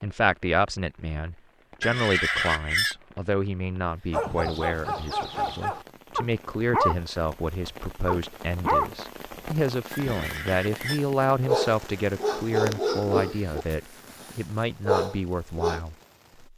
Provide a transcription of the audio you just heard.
In fact, the obstinate man generally declines, although he may not be quite aware of his refusal, to make clear to himself what his proposed end is. He has a feeling that if he allowed himself to get a clear and full idea of it, it might not be worthwhile.